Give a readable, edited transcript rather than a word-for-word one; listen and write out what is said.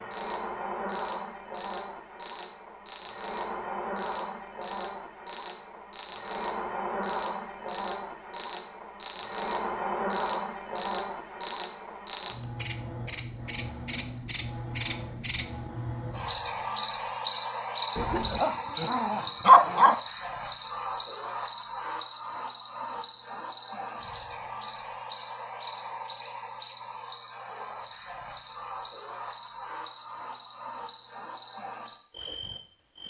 (no speech)